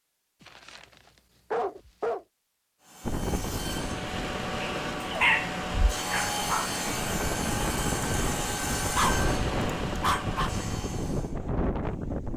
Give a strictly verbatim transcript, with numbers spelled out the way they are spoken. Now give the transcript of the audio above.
(no speech)